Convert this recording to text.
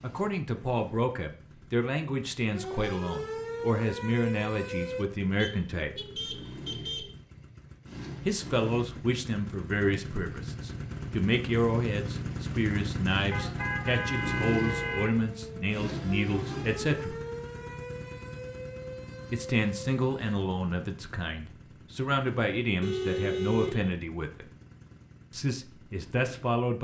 According to Paul Broca, their language stands quite alone, or has mere analogies with the American type. His fellows wish them for various purposes: to make arrowheads, spears, knives, hatchets, hoes, ornaments, nails, needles, etc. It stands single and alone of its kind, surrounded by idioms that have no affinity with it. This is thus followed